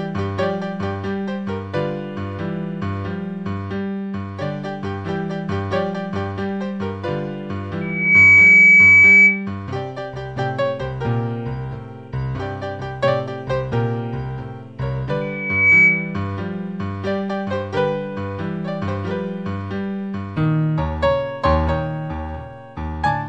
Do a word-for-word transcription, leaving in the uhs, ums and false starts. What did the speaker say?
(no speech)